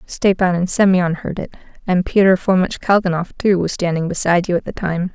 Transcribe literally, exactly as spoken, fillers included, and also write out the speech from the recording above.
Stepan and Semyon heard it, and Pyotr Fomitch Kalganov too was standing beside you at the time.